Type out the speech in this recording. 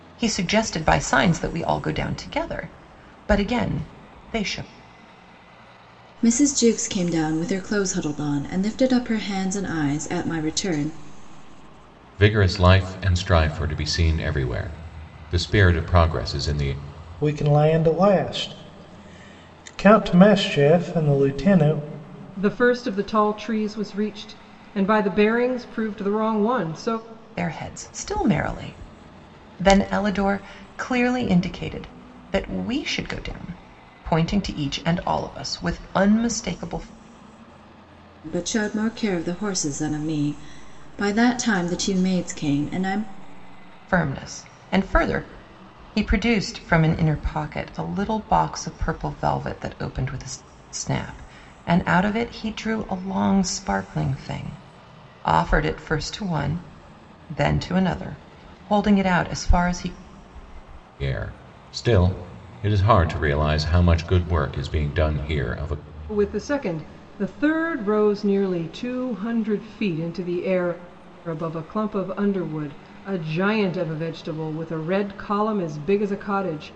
He suggested by signs that we all go down together, but again they shook. Mrs. Jewkes came down with her clothes huddled on, and lifted up her hands and eyes at my return. Vigorous life and strife are to be seen everywhere. The spirit of progress is in the... We can land at last. Count Timascheff and the lieutenant... The first of the tall trees was reached, and by the bearings proved the wrong one, so... Their heads, still merrily. Then Elidor clearly indicated that we should go down, pointing to each and all of us with unmistakable... But showed more care of the horses than of me. By that time the 2 maids came, and firmness. And further, he produced from an inner pocket a little box of purple velvet that opened with a snap, and out of it he drew a long sparkling thing, offered it first to one, then to another, holding it out as far as he... Still, it is hard to realize how much good work is being done here With the second, the third rose nearly 200 feet into the air above a clump of underwood, a giant of a vegetable with a red column as big as a cottage.